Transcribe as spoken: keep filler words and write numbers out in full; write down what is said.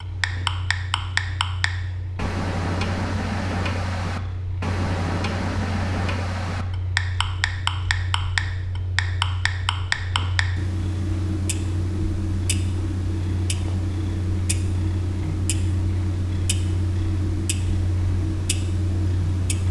(no speech)